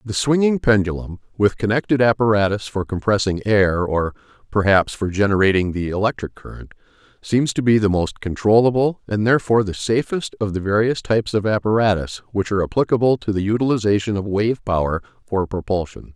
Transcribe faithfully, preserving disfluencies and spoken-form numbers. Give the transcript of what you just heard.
The swinging pendulum, with connected apparatus for compressing air or perhaps for generating the electric current, seems to be the most controllable and therefore the safest of the various types of apparatus which are applicable to the utilization of wave power for propulsion.